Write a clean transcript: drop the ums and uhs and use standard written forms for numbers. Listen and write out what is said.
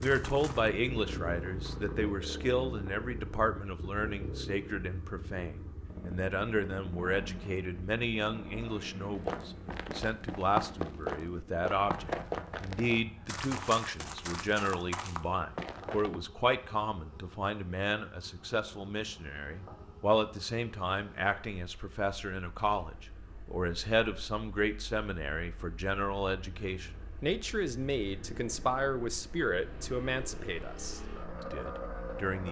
We are told by English writers that they were skilled in every department of learning, sacred and profane, and that under them were educated many young English nobles sent to Glastonbury with that object. Indeed, the two functions were generally combined, for it was quite common to find a man a successful missionary, while at the same time acting as professor in a college, or as head of some great seminary for general education. Nature is made to conspire with spirit to emancipate us. Did during the